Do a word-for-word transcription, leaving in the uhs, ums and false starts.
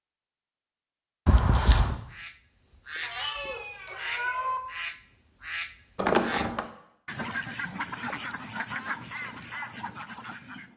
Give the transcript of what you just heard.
(no speech)